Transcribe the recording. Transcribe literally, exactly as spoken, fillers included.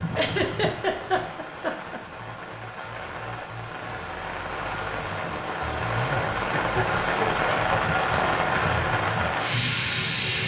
(no speech)